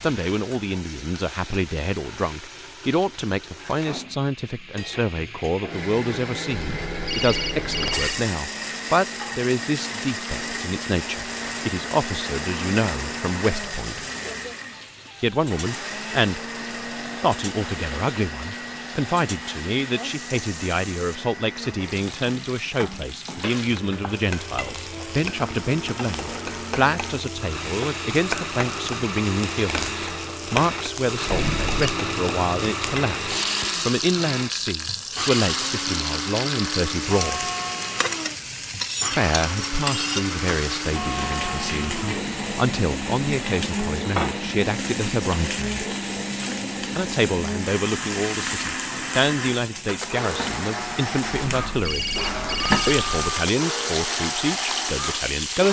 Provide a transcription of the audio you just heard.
Someday, when all the Indians are happily dead or drunk, it ought to make the finest scientific and survey corps that the world has ever seen. It does excellent work now, but there is this defect in its nature. It is officered, as you know, from West Point. Yet one woman, and not an altogether ugly one, confided to me that she hated the idea of Salt Lake City being turned into a showplace for the amusement of the Gentiles. Bench after bench of landwork, flat as a table against the flanks of the ringing hill, marks where the Salt Lake rested for a while in its collapse from an inland sea to a lake 50 miles long and 30 broad. Claire had passed through the various stages of intimacy until, on the occasion of Polly's marriage, she had acted as her bridesmaid. On a tableland overlooking all the city stands the United States garrison of infantry and artillery. 3 or 4 battalions, 4 troops each, 3rd Battalion,